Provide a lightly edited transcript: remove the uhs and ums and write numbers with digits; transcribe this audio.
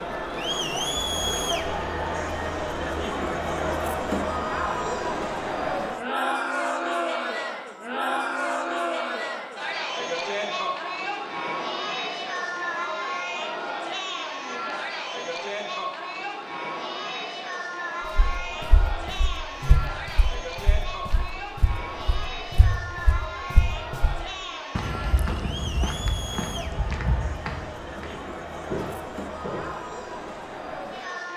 (no speech)